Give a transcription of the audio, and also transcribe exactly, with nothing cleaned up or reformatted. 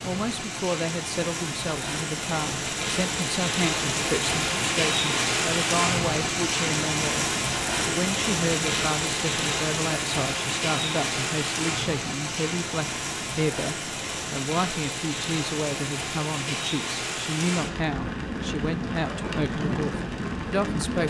Almost before they had settled themselves into the car, sent from Southampton to fetch them to the station, they were gone away to Butcher and Manuel. But when she heard her father's step on the gravel outside, she started up and hastily shaking her heavy black hair back, and wiping a few tears away that had come on her cheeks, she knew not how, she went out to open the door. He often spoke